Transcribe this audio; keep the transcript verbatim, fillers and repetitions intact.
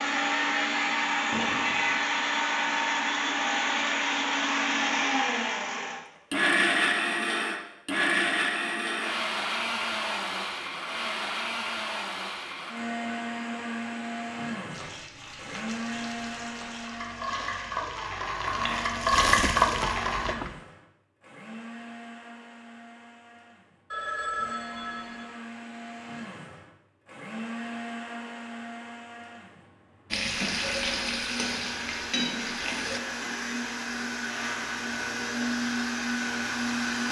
(no speech)